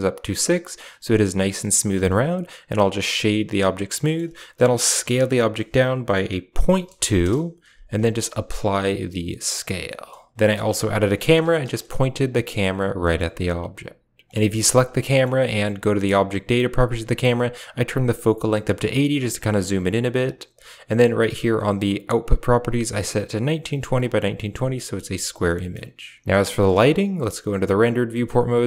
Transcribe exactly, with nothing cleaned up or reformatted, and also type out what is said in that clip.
up to six, so it is nice and smooth and round, and I'll just shade the object smooth. Then I'll scale the object down by a zero point two, and then just apply the scale. Then I also added a camera and just pointed the camera right at the object. And if you select the camera and go to the object data properties of the camera, I turn the focal length up to eighty just to kind of zoom it in a bit. And then right here on the output properties, I set it to nineteen twenty by nineteen twenty, so it's a square image. Now as for the lighting, let's go into the rendered viewport mode.